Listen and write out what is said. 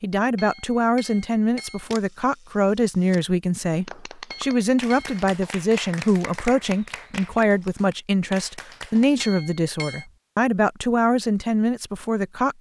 He died about 2 hours and 10 minutes before the cock crowed, as near as we can say. She was interrupted by the physician, who, approaching, inquired with much interest the nature of the disorder. Died about 2 hours and 10 minutes before the cock